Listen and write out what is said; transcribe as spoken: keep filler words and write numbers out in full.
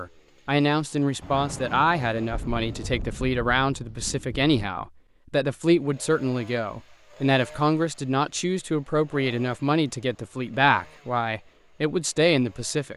I announced in response that I had enough money to take the fleet around to the Pacific anyhow, that the fleet would certainly go, and that if Congress did not choose to appropriate enough money to get the fleet back, why, it would stay in the Pacific.